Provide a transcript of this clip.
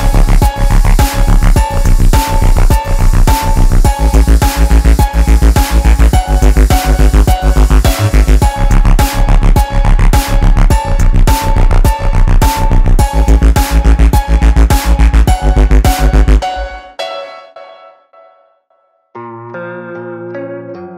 (no speech)